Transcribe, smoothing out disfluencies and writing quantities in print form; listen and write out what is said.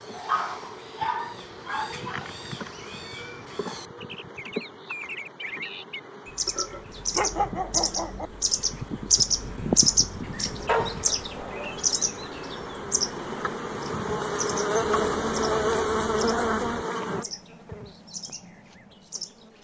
(no speech)